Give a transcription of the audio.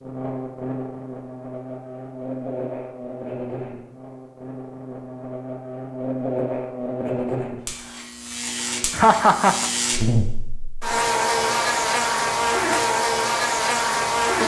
Hahaha.